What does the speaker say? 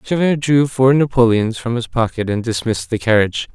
Javert drew 4 napoleons from his pocket and dismissed the carriage.